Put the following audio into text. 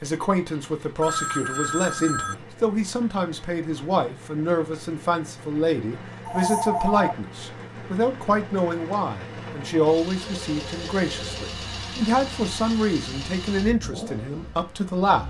His acquaintance with the prosecutor was less intimate, though he sometimes paid his wife, a nervous and fanciful lady, visits of politeness, without quite knowing why, and she always received him graciously. He had for some reason taken an interest in him up to the last.